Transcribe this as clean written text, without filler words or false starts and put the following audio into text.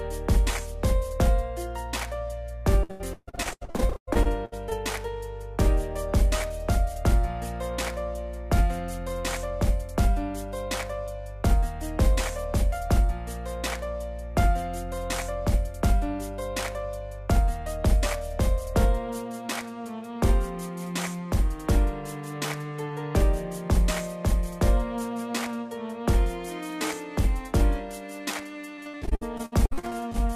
(no speech)